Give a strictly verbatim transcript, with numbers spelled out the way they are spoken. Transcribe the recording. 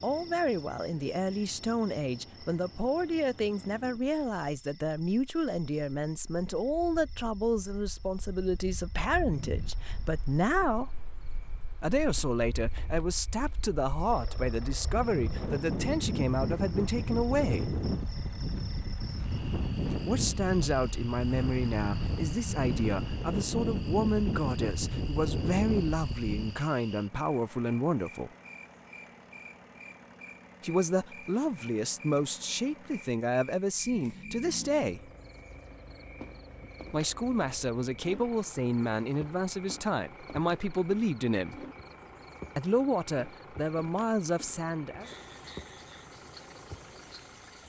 All very well in the early Stone Age, when the poor dear things never realized that their mutual endearments meant all the troubles and responsibilities of parentage. But now... A day or so later, I was stabbed to the heart by the discovery that the tent she came out of had been taken away. What stands out in my memory now is this idea of a sort of woman goddess who was very lovely and kind and powerful and wonderful. She was the loveliest, most shapely thing I have ever seen to this day. My schoolmaster was a capable, sane man in advance of his time, and my people believed in him. At low water, there were miles of sand.